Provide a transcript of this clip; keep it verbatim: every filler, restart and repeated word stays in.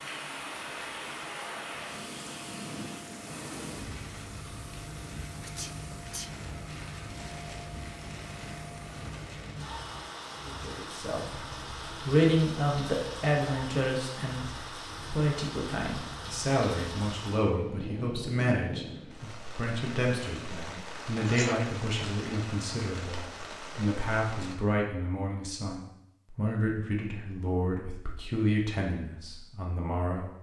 So, reading of the adventures and political time. The salary is much lower, but he hopes to manage a branch of Dempster's plan. In the daylight, the bushes were inconsiderable, and the path was bright in the morning sun. Margaret greeted her lord with peculiar tenderness. On the morrow,